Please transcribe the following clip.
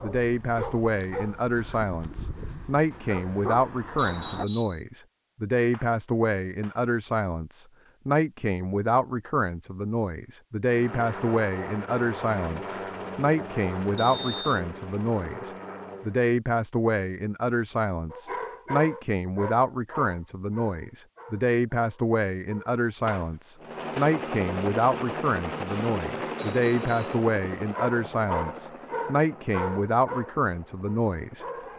The day passed away in utter silence. Night came without recurrence of the noise. The day passed away in utter silence. Night came without recurrence of the noise. The day passed away in utter silence. Night came without recurrence of the noise. The day passed away in utter silence. Night came without recurrence of the noise. The day passed away in utter silence. Night came without recurrence of the noise. The day passed away in utter silence. Night came without recurrence of the noise.